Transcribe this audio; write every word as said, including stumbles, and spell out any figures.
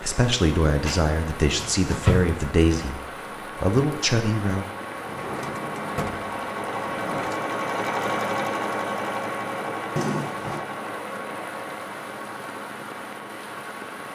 Especially do I desire that they should see the Fairy of the Daisy, a little chubby round.